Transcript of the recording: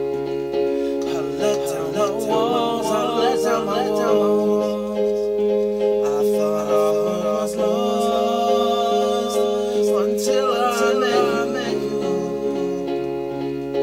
(no speech)